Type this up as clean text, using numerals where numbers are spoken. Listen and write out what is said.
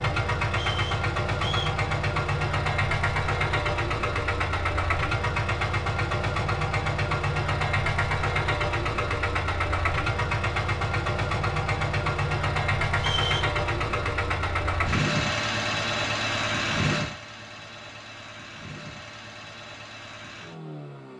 (no speech)